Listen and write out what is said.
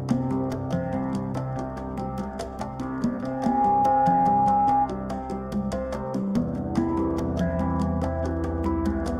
(no speech)